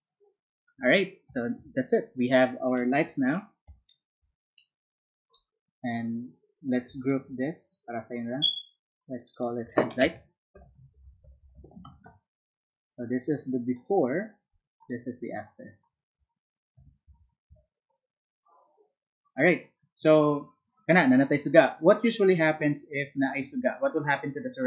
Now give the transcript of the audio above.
Alright, so that's it. We have our lights now. And let's group this para sa inyo. Let's call it headlight. So this is the before, this is the after. Alright, so kana nanatay suga. What usually happens if naay suga? What will happen to the